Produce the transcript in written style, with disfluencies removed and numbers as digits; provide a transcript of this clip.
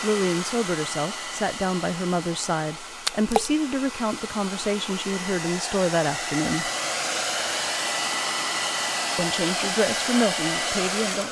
Lillian sobered herself, sat down by her mother's side, and proceeded to recount the conversation she had heard in the store that afternoon. Then changed her dress for milking that Katie and